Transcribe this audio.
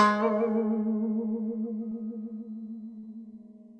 (no speech)